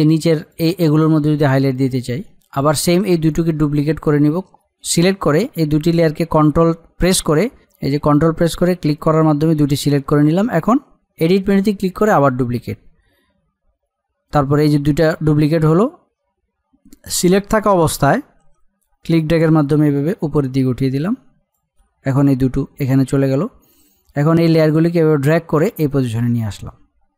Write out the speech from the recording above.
नीचेर एगुलोर मধ্যে যদি হাইলাইট দিতে চাই আবার সেম এই দুটোকে ডুপ্লিকেট করে নিব সিলেক্ট করে এই দুটি লেয়ারকে কন্ট্রোল প্রেস করে এই যে কন্ট্রোল প্রেস করে ক্লিক করার মাধ্যমে দুটি সিলেক্ট করে নিলাম এখন এডিট মেনুতে ক্লিক করে আবার ডুপ্লিকেট তারপর এই যে দুটো ডুপ্লিকেট হলো সিলেক্ট থাকা অবস্থায় ক্লিক ড্র্যাগের মাধ্যমে এভাবে উপরের দিকে উঠিয়ে দিলাম এখন এই দুটো এখানে চলে গেল এখন এই লেয়ারগুলোকে এভাবে ড্র্যাগ করে এই পজিশনে নিয়ে আসলাম